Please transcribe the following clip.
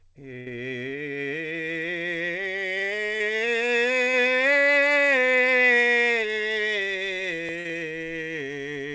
(no speech)